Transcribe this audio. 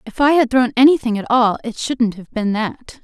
If I had thrown anything at all, it shouldn't have been that.